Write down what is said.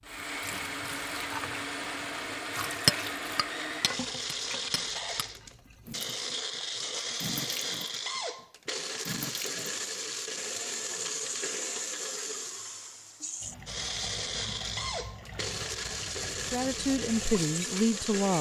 Gratitude and pity lead to love.